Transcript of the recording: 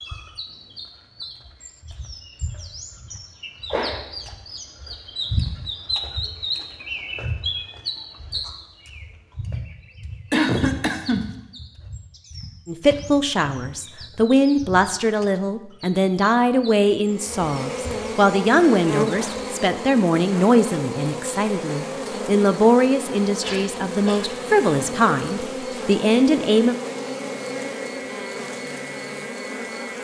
In fitful showers, the wind blustered a little and then died away in sobs, while the young Wendover's spent their morning noisily and excitedly in laborious industries of the most frivolous kind, the end and aim of